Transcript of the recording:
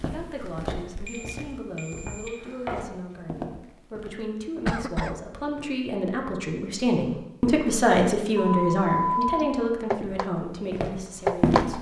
About the galoshes, we have seen below in a little Fiorentino garden, where between two immense walls, a plum tree and an apple tree were standing. He took besides a few under his arm, intending to look them through at home to make the necessary notes.